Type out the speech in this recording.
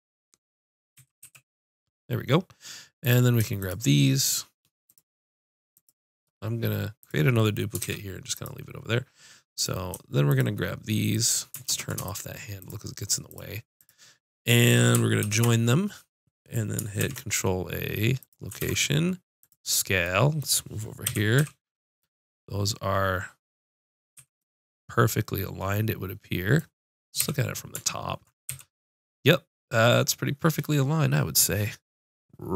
There we go. And then we can grab these. I'm going to create another duplicate here and just kind of leave it over there. So then we're going to grab these. Let's turn off that handle because it gets in the way. And we're going to join them and then hit Control-A, location, scale. Let's move over here. Those are perfectly aligned, it would appear. Let's look at it from the top. Yep, it's pretty perfectly aligned, I would say.